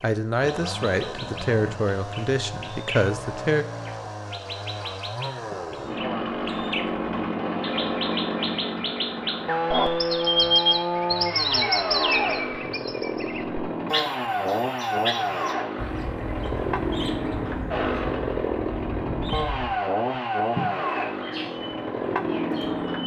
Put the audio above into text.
I deny this right to the territorial condition because the